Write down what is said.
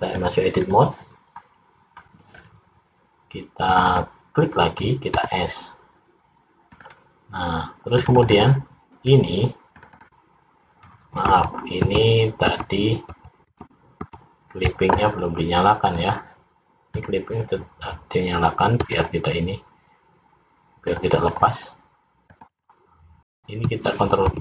Kita masuk edit mode, kita klik lagi, kita S. Nah, terus kemudian ini, maaf, ini tadi clippingnya belum dinyalakan ya. Ini clipping tetap dinyalakan biar tidak lepas. Ini kita kontrol